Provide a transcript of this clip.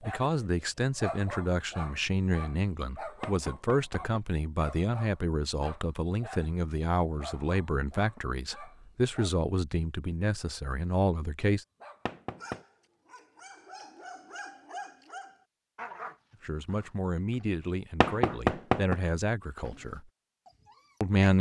Because the extensive introduction of machinery in England was at first accompanied by the unhappy result of a lengthening of the hours of labor in factories, this result was deemed to be necessary in all other cases. Much more immediately and greatly than it has agriculture. Old man